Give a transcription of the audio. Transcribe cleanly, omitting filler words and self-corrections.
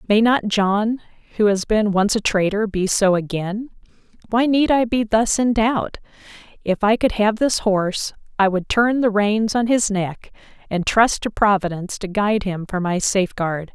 May not John, who has been once a traitor, be so again? Why need I be thus in doubt? If I could have this horse, I would turn the reins on his neck, and trust to Providence to guide him for my safeguard.